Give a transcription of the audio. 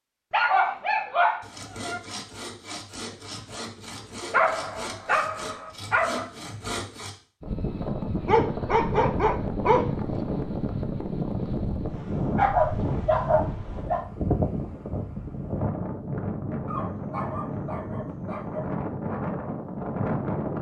(no speech)